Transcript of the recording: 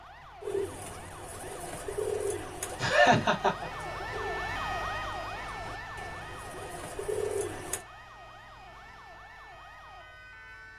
(no speech)